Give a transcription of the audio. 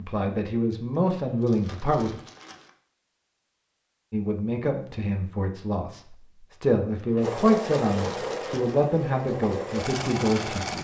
replied that he was most unwilling to part with it, and he would make up to him for its loss. Still, if they were quite set on it, he would let them have the goat for 50 gold pieces.